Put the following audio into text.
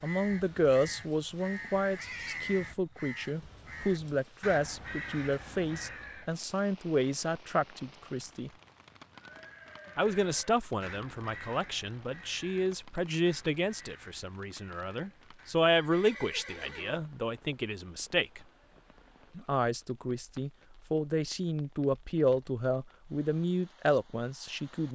Among the girls was one quiet, skillful creature, whose black dress, peculiar face, and silent ways attracted Christie. I was going to stuff one of them for my collection, but she is prejudiced against it for some reason or other, so I have relinquished the idea, though I think it is a mistake. Eyes to Christie, for they seemed to appeal to her with a mute eloquence she could